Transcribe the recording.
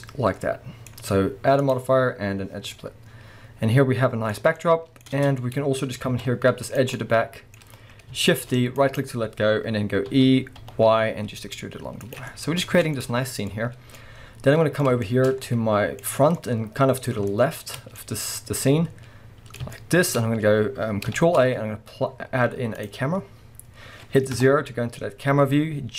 like that. So add a modifier and an edge split. And here we have a nice backdrop, and we can also just come in here, grab this edge at the back, Shift D, right click to let go, and then go E, Y, and just extrude it along the Y. So we're just creating this nice scene here. Then I'm going to come over here to my front and kind of to the left of the scene, like this, and I'm going to go Control A, and I'm going to add in a camera. Hit 0 to go into that camera view,